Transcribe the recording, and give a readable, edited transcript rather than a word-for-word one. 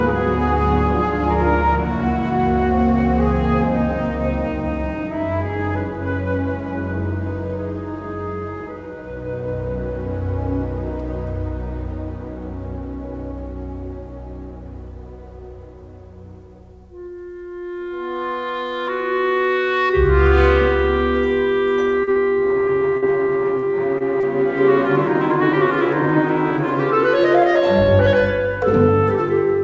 (no speech)